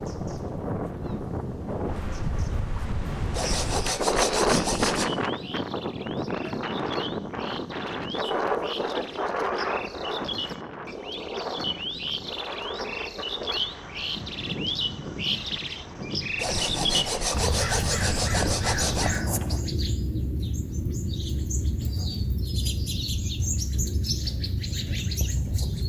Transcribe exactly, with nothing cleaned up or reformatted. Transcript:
(no speech)